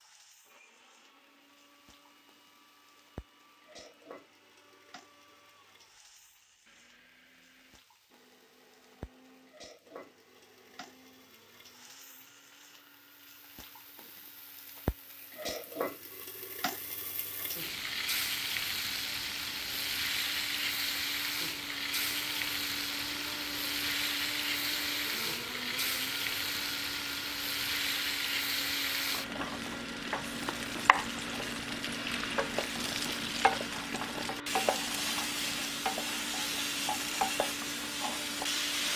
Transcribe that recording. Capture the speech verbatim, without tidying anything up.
(no speech)